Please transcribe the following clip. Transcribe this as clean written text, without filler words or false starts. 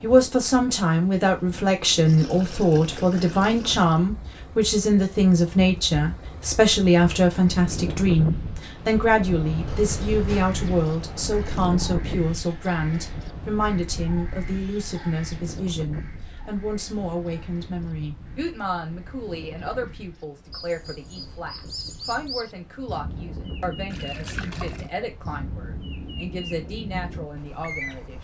He was for some time without reflection or thought for the divine charm which is in the things of nature, especially after a fantastic dream; then gradually this view of the outer world, so calm, so pure, so grand, reminded him of the illusiveness of his vision, and once more awakened memory. Gutmann, Mikuli, and other pupils declared for the E-flat. Klindworth and Kullak use it. Jarvenka has seen fit to edit Klindworth and gives a D natural in the Augener edition.